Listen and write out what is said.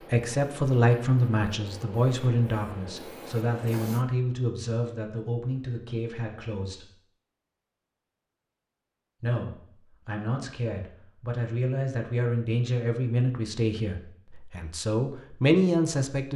Except for the light from the matches, the boys were in darkness, so that they were not able to observe that the opening to the cave had closed. No, I'm not scared, but I realize that we are in danger every minute we stay here. And so, many unsuspected